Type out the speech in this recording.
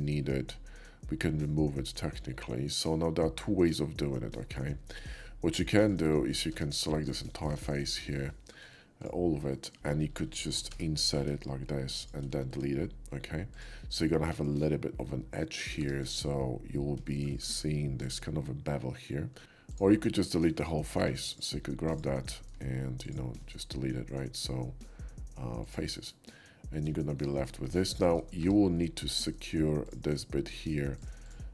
needed, we can remove it technically. So now there are two ways of doing it, okay? What you can do is you can select this entire face here, all of it, and you could just insert it like this and then delete it, okay? So you're gonna have a little bit of an edge here, so you will be seeing this kind of a bevel here. Or you could just delete the whole face. So you could grab that and, you know, just delete it, right? So faces, and you're gonna be left with this. Now you will need to secure this bit here